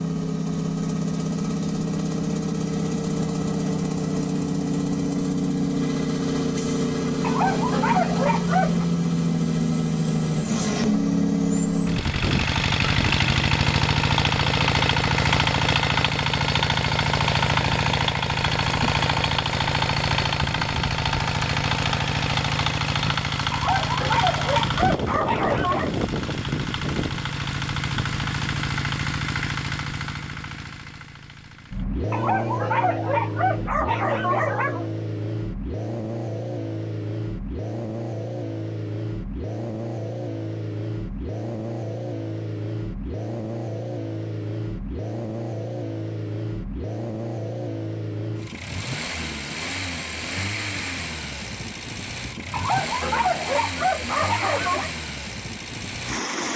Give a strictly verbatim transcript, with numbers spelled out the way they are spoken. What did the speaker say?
(no speech)